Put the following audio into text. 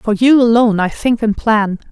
For you alone I think and plan.